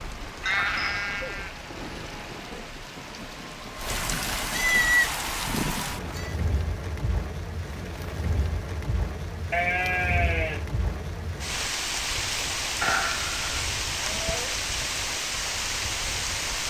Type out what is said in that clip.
(no speech)